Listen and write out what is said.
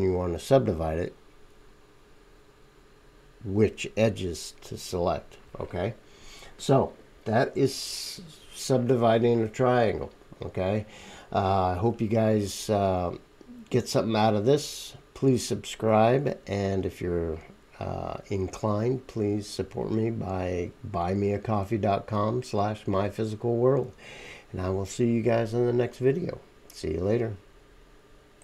You want to subdivide it, which edges to select. Okay, so that is subdividing a triangle. Okay, I hope you guys get something out of this. Please subscribe, and if you're inclined, please support me by buymeacoffee.com/myphysicalworld, and I will see you guys in the next video. See you later.